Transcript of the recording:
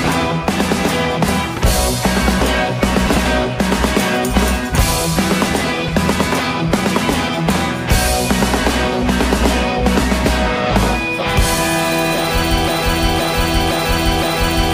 (no speech)